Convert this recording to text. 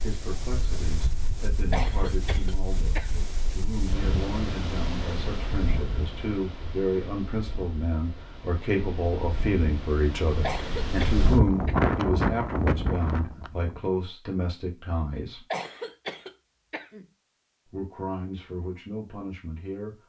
his perplexities had been imparted to Waldo, to whom he had long been bound by such friendship as two very unprincipled men are capable of feeling for each other, and to whom he was afterwards bound by close domestic ties, were crimes for which no punishment here